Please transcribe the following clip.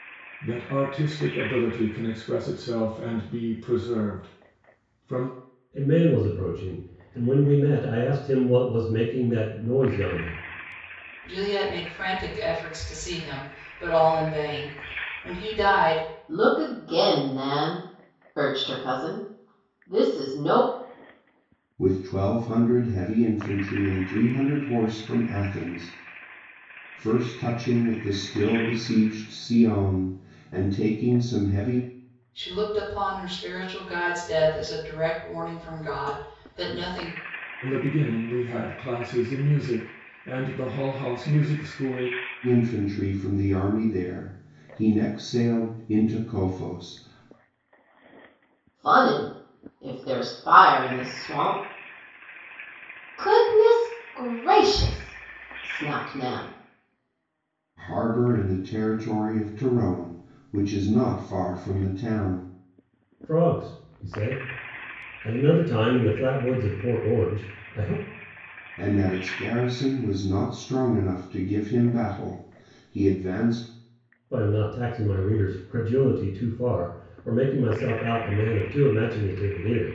that artistic ability can express itself and be preserved. A man was approaching, and when we met, I asked him what was making that noise yonder. Juliet made frantic efforts to see him, but all in vain. When he died... Look again, Nan, urged her cousin. This is no... With 1,200 heavy infantry and 300 horse from Athens, first touching with the still besieged Sion and taking some heavy... She looked upon her spiritual guide's death as a direct warning from God that nothing... In the beginning, we had classes in music, and the Hull House Music School... Infantry from the army there. He next sailed into Kophos. Funny, if there's fire in this swamp. Goodness gracious, snapped Nan. Harbor in the territory of Tyrone, which is not far from the town. Frogs, he said. At another time in the flat woods of Port Orange, I hope. And that its garrison was not strong enough to give him battle, he advanced. But I'm not taxing my readers' credulity too far, or making myself out a man of too imaginative an ear.